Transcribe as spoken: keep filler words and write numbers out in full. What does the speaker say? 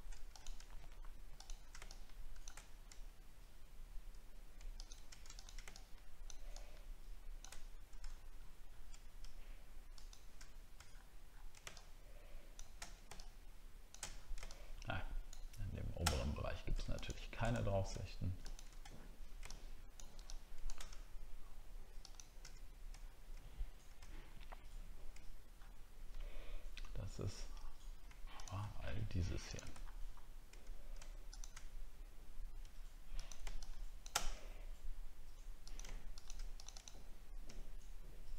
In dem oberen Bereich gibt es natürlich keine Draufsichten. Das ist aber all dieses hier.